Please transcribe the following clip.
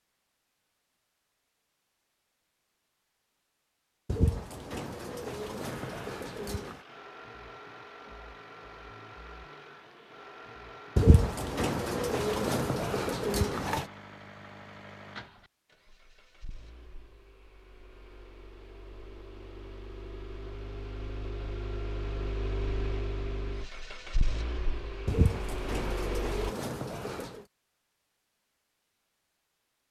(no speech)